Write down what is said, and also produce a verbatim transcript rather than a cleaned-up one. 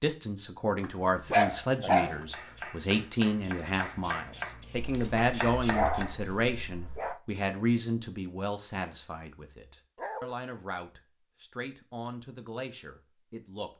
Distance, according to our three sledge meters, was eighteen and a half miles. Taking the bad going into consideration, we had reason to be well satisfied with it. Our line of route, straight on to the glacier, it looked